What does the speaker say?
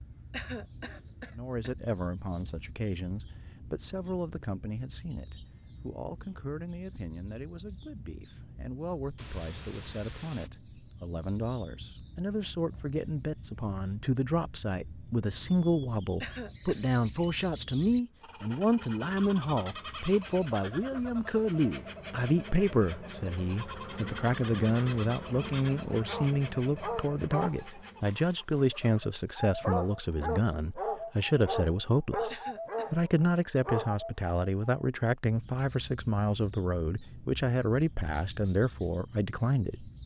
Nor is it ever upon such occasions, but several of the company had seen it, who all concurred in the opinion that it was a good beef, and well worth the price that was set upon it, $11. Another sort for getting bets upon to the drop site with a single wobble. Put down 4 shots to me and 1 to Lyman Hall, paid for by William Curlew. "I've eat paper," said he, with the crack of the gun, without looking or seeming to look toward the target. I judged Billy's chance of success from the looks of his gun. I should have said it was hopeless. But I could not accept his hospitality without retracting 5 or 6 miles of the road, which I had already passed, and therefore I declined it.